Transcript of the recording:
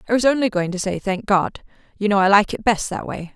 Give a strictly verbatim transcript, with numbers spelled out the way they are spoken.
I was only going to say thank God. You know, I like it best that way.